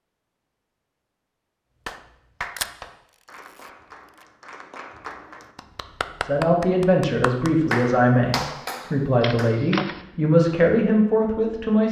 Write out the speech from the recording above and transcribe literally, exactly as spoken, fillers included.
"Set out the adventure as briefly as I may," replied the lady. "You must carry him forthwith to my